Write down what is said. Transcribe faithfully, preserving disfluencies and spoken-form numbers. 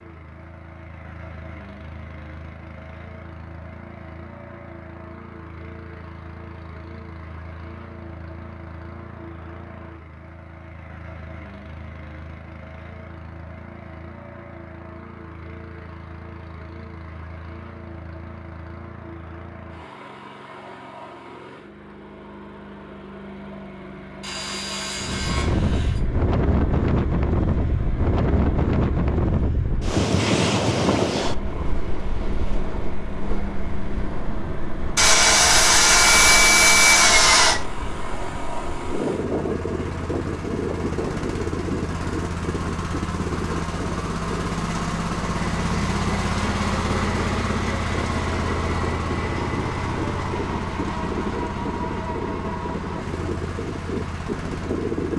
(no speech)